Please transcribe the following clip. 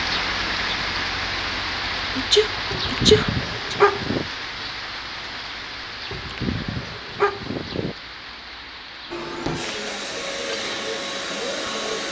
(no speech)